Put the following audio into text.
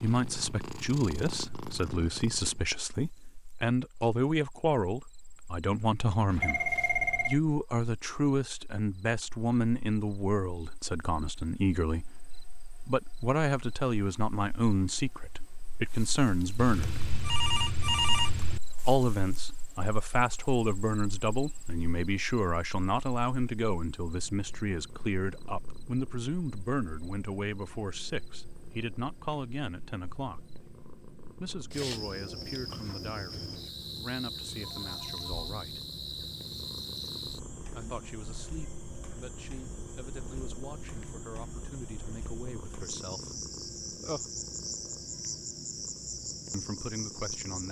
"You might suspect Julius," said Lucy suspiciously, "and although we have quarreled, I don't want to harm him." "You are the truest and best woman in the world," said Coniston eagerly. "But what I have to tell you is not my own secret. It concerns Bernard. All events, I have a fast hold of Bernard's double, and you may be sure I shall not allow him to go until this mystery is cleared up." When the presumed Bernard went away before 6, he did not call again at 10 o'clock. Mrs. Gilroy, as appeared from the diary, ran up to see if the master was all right. "I thought she was asleep, but she evidently was watching for her opportunity to make away with herself." From putting the question on